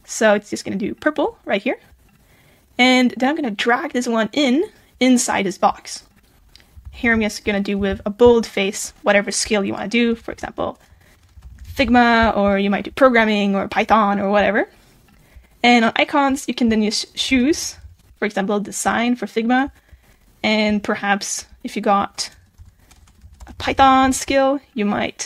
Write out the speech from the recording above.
So it's just going to do purple right here. And then I'm going to drag this one inside his box. Here I'm just going to do with a bold face, whatever skill you want to do. For example, Figma, or you might do programming or Python or whatever. And on icons, you can then just choose, for example, design for Figma. And perhaps if you got a Python skill, you might